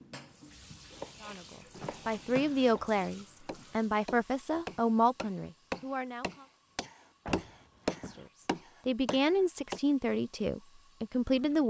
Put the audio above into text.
by 3 of the O'Clarys, and by Ferfisa O'Mulconry, who are now called sisters. They began in 1632 and completed the